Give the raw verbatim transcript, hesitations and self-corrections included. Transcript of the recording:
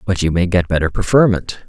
but you may get better preferment.